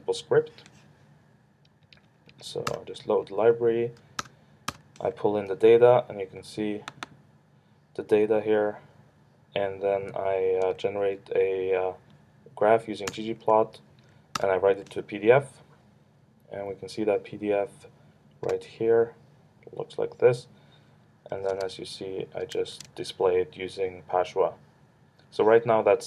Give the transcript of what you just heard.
script. So just load the library, I pull in the data, and you can see the data here, and then I generate a graph using ggplot, and I write it to a PDF, and we can see that PDF right here. It looks like this, and then as you see, I just display it using Pashwa. So right now that's